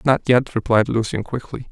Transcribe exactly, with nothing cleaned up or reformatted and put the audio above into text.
"Not yet," replied Lucian quickly.